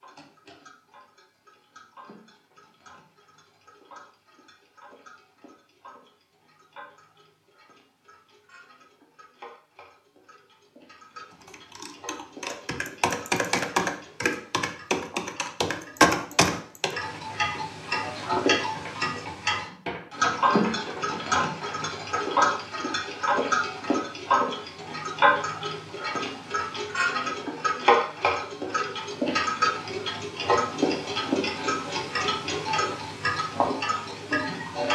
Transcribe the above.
(no speech)